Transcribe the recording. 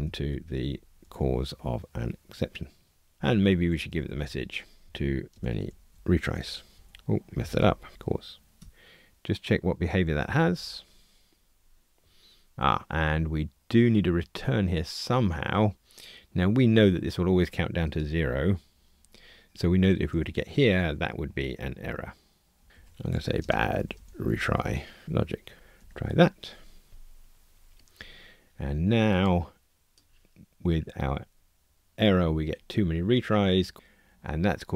to the cause of an exception. And maybe we should give it the message to many retries. Oh, messed it up, of course. Just check what behavior that has. And we do need a return here somehow. Now we know that this will always count down to 0. So we know that if we were to get here, that would be an error. I'm going to say bad retry logic. Try that. And now with our error, we get too many retries, and that's